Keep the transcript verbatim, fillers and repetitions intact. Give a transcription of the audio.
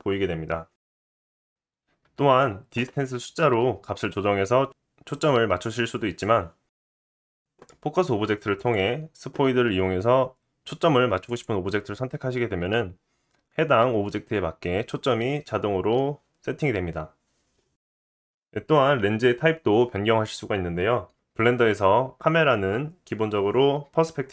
보이게 됩니다. 또한 디스턴스 숫자로 값을 조정해서 초점을 맞추실 수도 있지만 포커스 오브젝트를 통해 스포이드를 이용해서 초점을 맞추고 싶은 오브젝트를 선택하시게 되면은 해당 오브젝트에 맞게 초점이 자동으로 세팅이 됩니다. 또한 렌즈의 타입도 변경하실 수가 있는데요. 블렌더에서 카메라는 기본적으로 퍼스펙티브